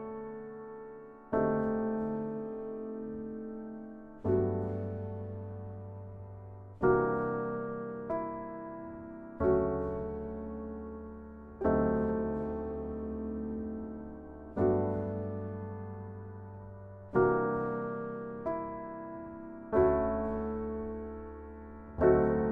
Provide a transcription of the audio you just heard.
(no speech)